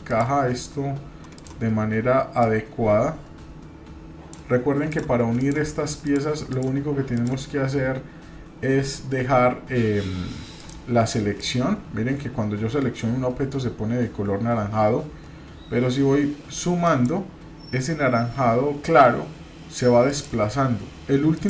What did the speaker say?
encaja esto de manera adecuada. Recuerden que para unir estas piezas lo único que tenemos que hacer es dejar la selección. Miren que cuando yo selecciono un objeto se pone de color naranjado, pero si voy sumando, ese naranjado claro se va desplazando. El último